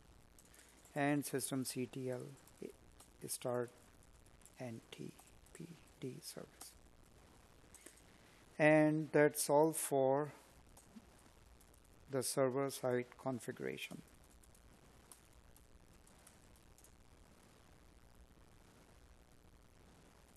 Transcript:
and systemctl start NTPD service. And that's all for the server-side configuration.